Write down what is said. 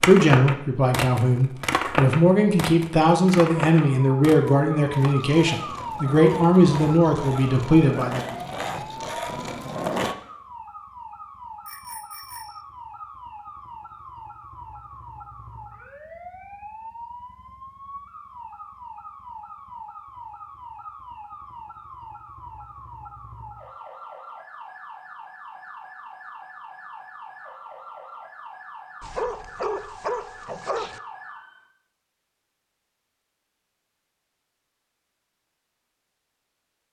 "True, General," replied Calhoun, "but if Morgan can keep thousands of the enemy in the rear guarding their communication, the great armies of the North will be depleted by then."